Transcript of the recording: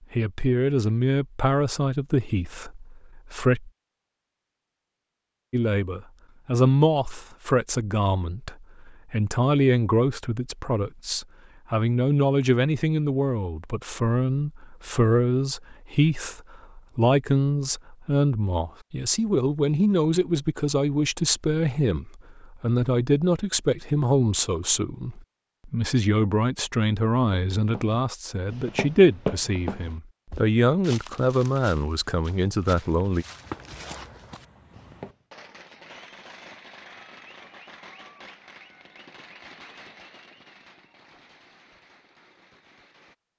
he appeared as a mere parasite of the heath, fretting labour, as a moth frets a garment, entirely engrossed with its products, having no knowledge of anything in the world but fern, furze, heath, lichens, and moss. Yes, he will, when he knows it was because I wished to spare him, and that I did not expect him home so soon. Mrs. Yeobright strained her eyes, and at last said that she did perceive him. A young and clever man was coming into that lonely...